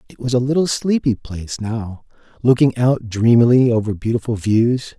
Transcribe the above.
It was a little sleepy place now, looking out dreamily over beautiful views.